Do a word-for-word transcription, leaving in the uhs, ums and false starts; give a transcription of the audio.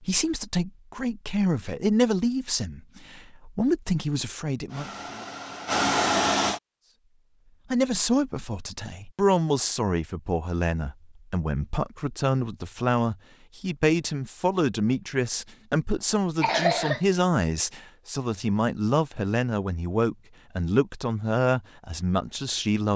He seems to take great care of it. It never leaves him. One would think he was afraid it might... I never saw it before today." Brom was sorry for poor Helena, and when Puck returned with the flower, he bade him follow Demetrius and put some of the juice on his eyes, so that he might love Helena when he woke, and looked on her as much as she loved him.